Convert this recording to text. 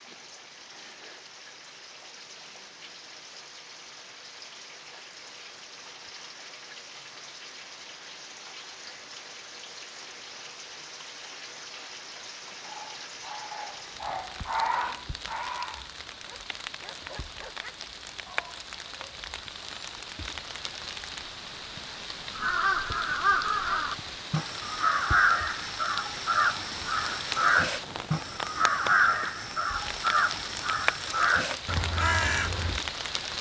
(no speech)